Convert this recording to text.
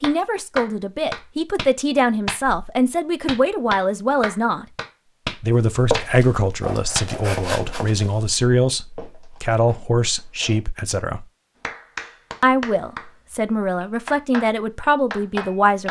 He never scolded a bit. He put the tea down himself and said we could wait a while as well as not. They were the first agriculturalists of the Old World, raising all the cereals, cattle, horse, sheep, etc. I will, said Marilla, reflecting that it would probably be the wiser